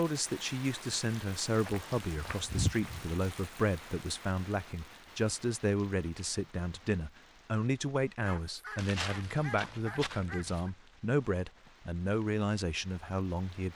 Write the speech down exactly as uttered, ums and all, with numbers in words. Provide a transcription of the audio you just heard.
told us that she used to send her cerebral hubby across the street with a loaf of bread that was found lacking just as they were ready to sit down to dinner, only to wait hours and then have him come back with a book under his arm, no bread, and no realization of how long he had